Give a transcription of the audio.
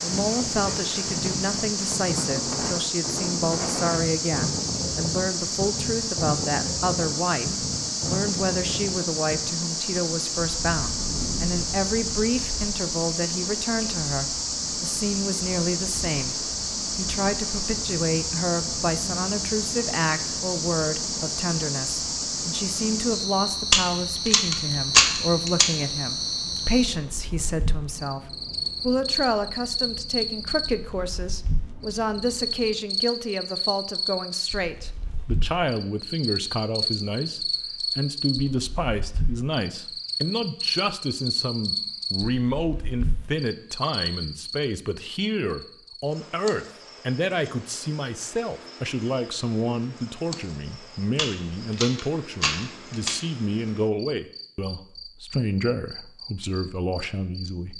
Romola felt that she could do nothing decisive until she had seen Baldassare again, and learned the full truth about that other wife, learned whether she were the wife to whom Tito was first bound, and in every brief interval that he returned to her, the scene was nearly the same. He tried to propitiate her by some unobtrusive act or word of tenderness, and she seemed to have lost the power of speaking to him or of looking at him. Patience, he said to himself. Boulatruelle, accustomed to taking crooked courses, was on this occasion guilty of the fault of going straight. The child with fingers cut off is nice, and to be despised is nice. And not justice in some remote infinite time and space, but here, on earth, and that I could see myself. I should like someone to torture me, marry me, and then torture me, deceive me, and go away. Well, stranger, observed Alosha uneasily.